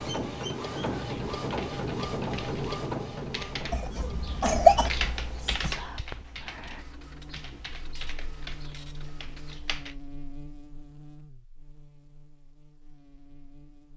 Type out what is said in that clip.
(no speech)